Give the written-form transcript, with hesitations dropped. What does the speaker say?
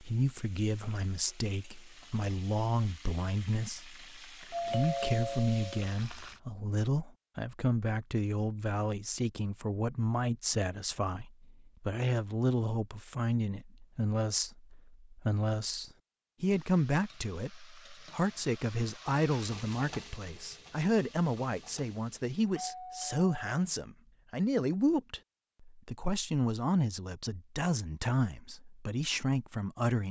Can you forgive my mistake, my long blindness? Can you care for me again, a little? I've come back to the old valley seeking for what might satisfy, but I have little hope of finding it, unless... He had come back to it, heartsick of his idols of the marketplace. I heard Emma White say once that he was so handsome. I nearly whooped. The question was on his lips a dozen times, but he shrank from uttering